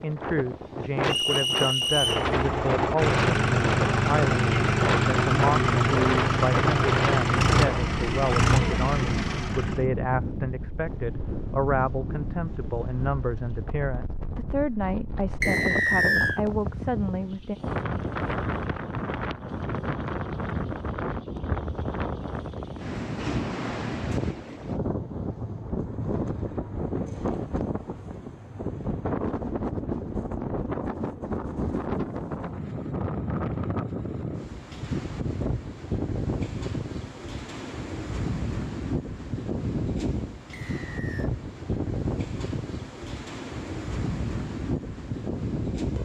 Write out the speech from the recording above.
In truth, James would have done better to withhold all of them from the island than to mock them by sending them instead of the well-appointed army which they had asked and expected, a rabble contemptible in numbers and appearance. The third night I spent with the cutter, I awoke suddenly with